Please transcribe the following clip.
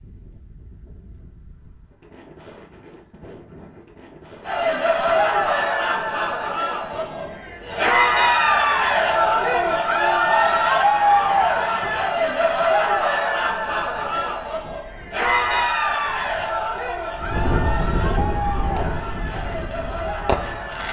(no speech)